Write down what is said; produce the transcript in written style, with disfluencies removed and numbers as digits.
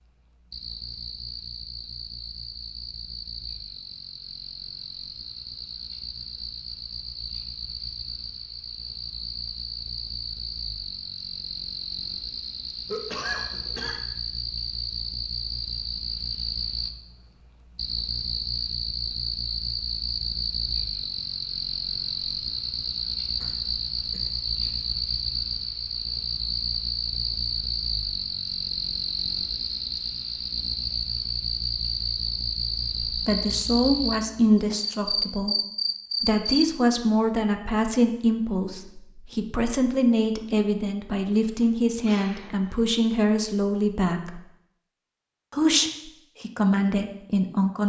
But the soul was indestructible. That this was more than a passing impulse he presently made evident by lifting his hand and pushing her slowly back. "Hush!" he commanded in unconscious